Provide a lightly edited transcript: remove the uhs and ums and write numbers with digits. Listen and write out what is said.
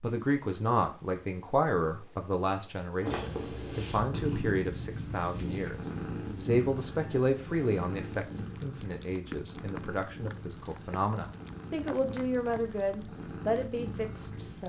But the Greek was not, like the inquirer of the last generation, confined to a period of 6,000 years. He was able to speculate freely on the effects of infinite ages in the production of physical phenomena. I think it will do your mother good. Let it be fixed so.